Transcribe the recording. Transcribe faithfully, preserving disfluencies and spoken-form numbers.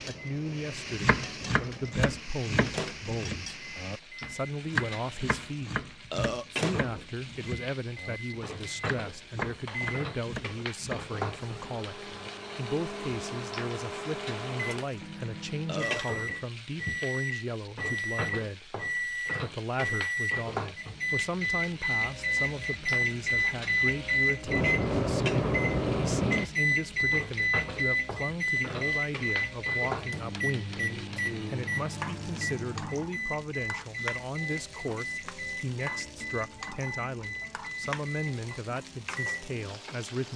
At noon yesterday, one of the best ponies, Bones, uh, suddenly went off his feed. Uh, Soon after, it was evident that he was distressed, and there could be no doubt that he was suffering from colic. In both cases, there was a flickering in the light and a change of color from deep orange yellow to blood red. But the latter was dominant. For some time past, some of the ponies have had great irritation of the skin. He seems in this predicament to have clung to the old idea of walking upwind, and it must be considered wholly providential that on this course he next struck Tent Island. Some amendment of Atkinson's tale, as written